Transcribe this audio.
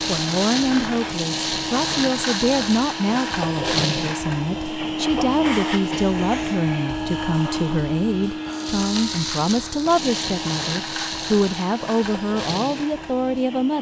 Forlorn and hopeless, Graciosa dared not now call upon Percinet. She doubted if he still loved her enough to come to her aid, and promised to love her stepmother, who would have over her all the authority of a mother.